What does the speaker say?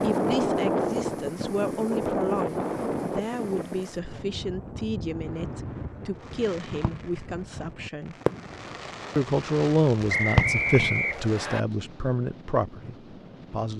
If this existence were only prolonged, there would be sufficient tedium in it to kill him with consumption. Agriculture alone was not sufficient to establish permanent property. Positive